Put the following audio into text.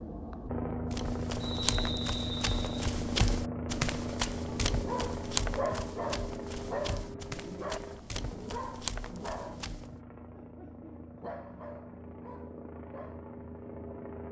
(no speech)